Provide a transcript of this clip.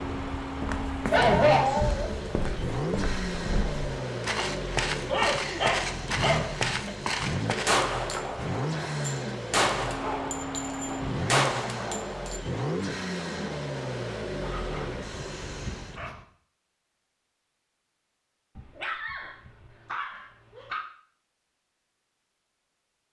(no speech)